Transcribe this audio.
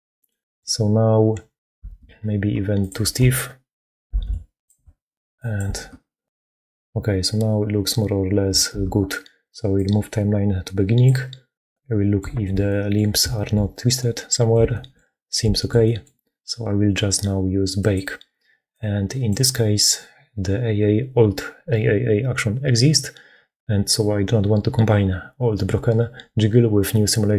So now maybe even too stiff. And okay, so now it looks more or less good. So we'll move timeline to beginning. I will look if the limbs are not twisted somewhere. Seems okay. So I will just now use bake. And in this case, the old AAA action exists. And so I don't want to combine old broken jiggle with new simulation